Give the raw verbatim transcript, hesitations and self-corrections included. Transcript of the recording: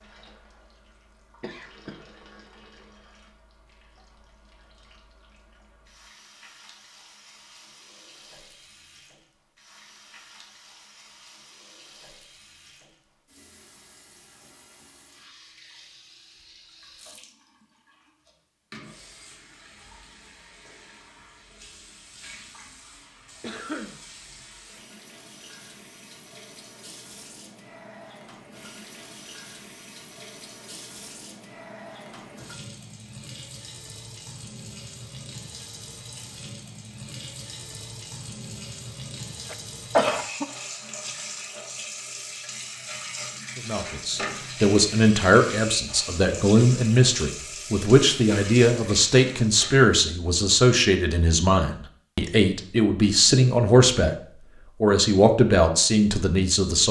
Malchus, there was an entire absence of that gloom and mystery with which the idea of a state conspiracy was associated in his mind. He ate, it would be sitting on horseback, or as he walked about seeing to the needs of the